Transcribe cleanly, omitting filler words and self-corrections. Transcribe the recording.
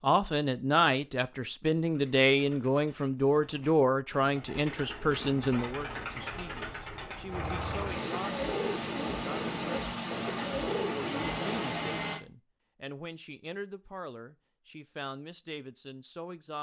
Often at night, after spending the day in going from door to door trying to interest persons in the work of Tuskegee, she would be so exhausted. And when she entered the parlor, she found Miss Davidson so exhausted